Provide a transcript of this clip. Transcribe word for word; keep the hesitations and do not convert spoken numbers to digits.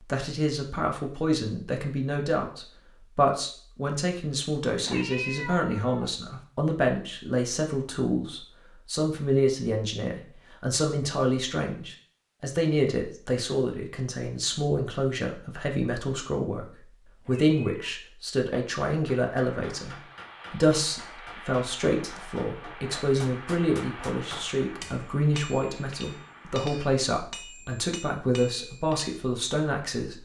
that it is a powerful poison there can be no doubt, but when taken in small doses it is apparently harmless enough. On the bench lay several tools, some familiar to the engineer, and some entirely strange. As they neared it, they saw that it contained a small enclosure of heavy metal scrollwork, within which stood a triangular elevator. Dust fell straight to the floor, exposing a brilliantly polished streak of greenish-white metal. The whole place up, and took back with us a basket full of stone axes